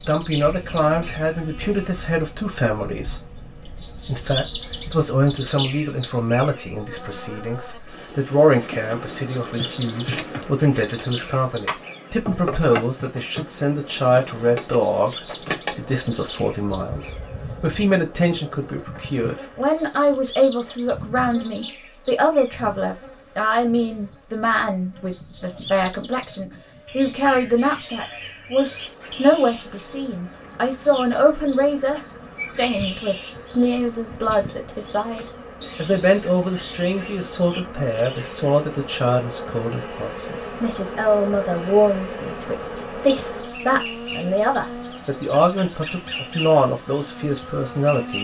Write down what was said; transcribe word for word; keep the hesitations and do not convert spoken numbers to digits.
Dumping other crimes had been the putative head of two families. In fact, it was owing to some legal informality in these proceedings that Roaring Camp, a city of refuge, was indebted to his company. Pippin proposed that they should send the child to Red Dog, a distance of forty miles, where female attention could be procured. When I was able to look round me, the other traveller, I mean the man with the fair complexion, who carried the knapsack, was nowhere to be seen. I saw an open razor, stained with smears of blood at his side. As they bent over the strangely assorted pair, they saw that the child was cold and pulseless. Missus Ellmother warns me twixt this, that, and the other. But the argument partook of none of those fierce personalities